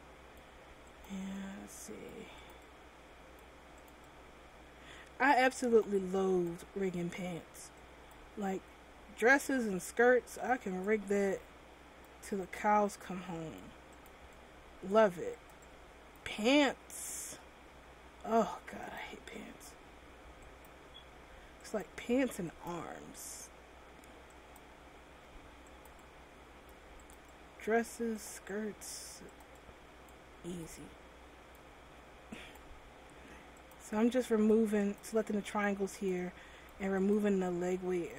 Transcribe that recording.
let's see. I absolutely loathe rigging pants. Like, dresses and skirts, I can rig that till the cows come home. Love it. Pants. Oh, God, I hate pants. It's like pants and arms. Dresses, skirts, easy. So I'm just selecting the triangles here and removing the leg weight